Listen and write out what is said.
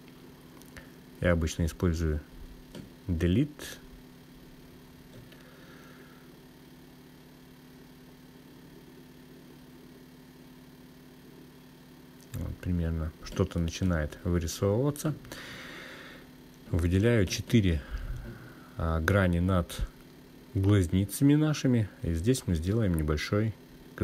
Я обычно использую delete. Вот, примерно что-то начинает вырисовываться. Выделяю 4 грани над глазницами нашими. И здесь мы сделаем небольшой